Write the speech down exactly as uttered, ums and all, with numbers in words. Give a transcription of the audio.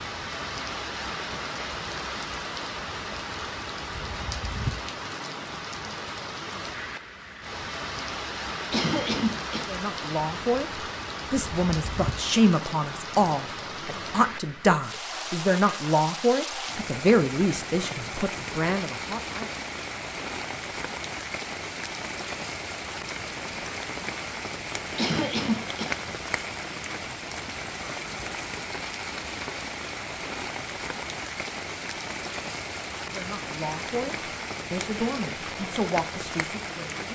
They're not lawful? This woman has brought shame upon us all, and ought to die. Is there not law for it? At the very least, they should have put the brand of a hot iron. Is there not law for it? They should go on it, and so walk the streets with bravery.